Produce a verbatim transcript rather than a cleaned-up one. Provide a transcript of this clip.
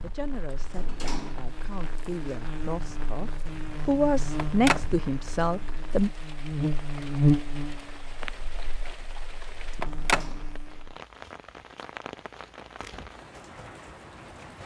The general sat down by Count William Roscoe, who was, next to himself, the